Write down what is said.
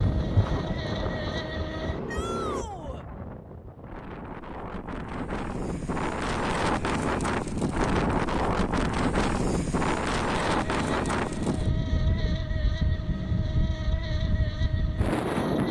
(no speech)